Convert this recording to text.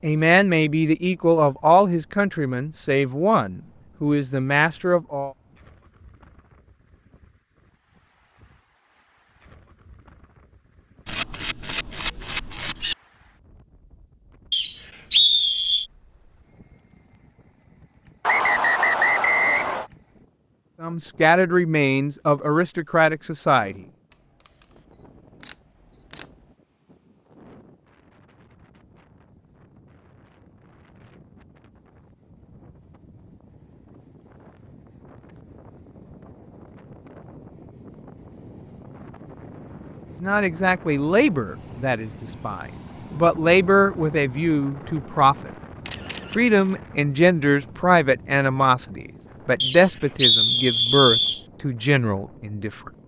A man may be the equal of all his countrymen save one, who is the master of all. Some scattered remains of aristocratic society. It's not exactly labor that is despised, but labor with a view to profit. Freedom engenders private animosities, but despotism gives birth to general indifference.